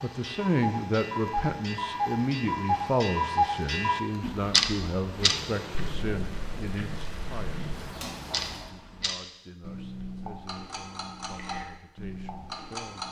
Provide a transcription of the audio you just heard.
But the saying that repentance immediately follows the sin seems not to have respected sin in its highest, lodged in us as an interpretation.